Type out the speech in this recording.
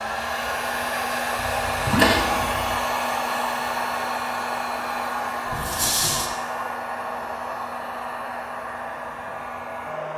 (no speech)